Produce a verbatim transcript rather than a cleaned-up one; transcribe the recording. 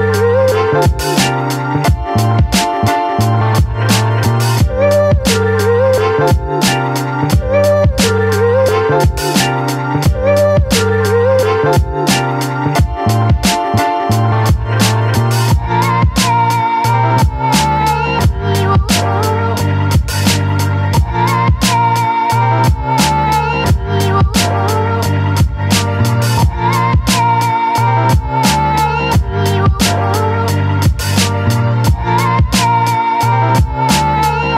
(no speech)